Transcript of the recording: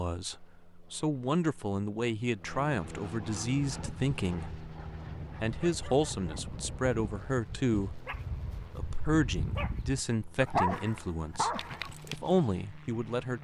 was, so wonderful in the way he had triumphed over diseased thinking, and his wholesomeness would spread over her too, a purging, disinfecting influence, if only he would let her